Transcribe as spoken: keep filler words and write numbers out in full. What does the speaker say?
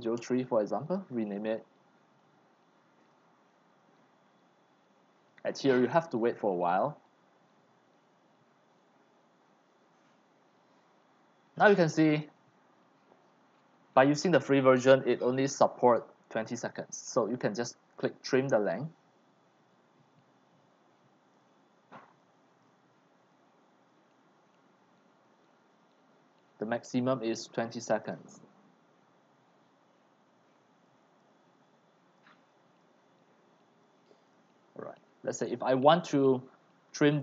zero three, for example, rename it. And here you have to wait for a while. Now you can see, by using the free version, it only supports twenty seconds. So you can just click trim the length. The maximum is twenty seconds. All right. Let's say if I want to trim